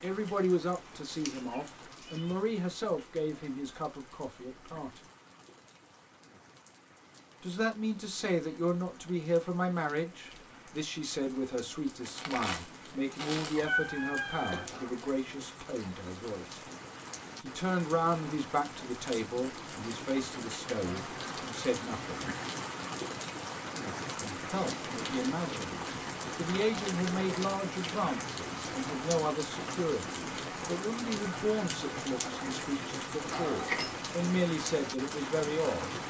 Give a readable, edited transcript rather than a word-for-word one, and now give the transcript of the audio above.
Everybody was up to see him off, and Marie herself gave him his cup of coffee at parting. "Does that mean to say that you're not to be here for my marriage?" This she said with her sweetest smile, making all the effort in her power to give a gracious tone to her voice. He turned round with his back to the table and his face to the stove, and said nothing. He felt that he imagined that the agent had made large advances and had no other security, but wouldn't he have borne such looks and speeches before, and merely said that it was very odd,